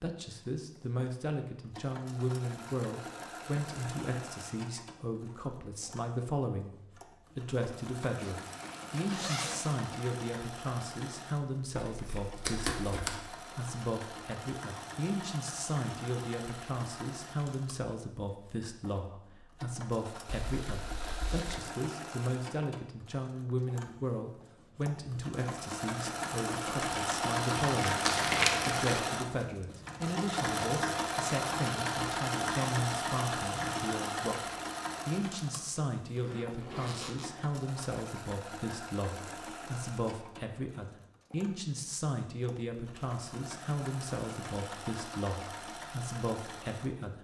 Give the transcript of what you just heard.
Duchesses, the most delicate and charming women in the world, went into ecstasies over couplets like the following, addressed to the Federal. The ancient society of the upper classes held themselves above this law, as above every other. The ancient society of the upper classes held themselves above this law, as above every other. Duchesses, the most delicate and charming women in the world, went into ecstasies over couplets like the following, addressed to the Federals. In addition to this, the set things which had a genuine sparkling of the old rock. The ancient society of the upper classes held themselves above this law, as above every other. The ancient society of the upper classes held themselves above this law, as above every other.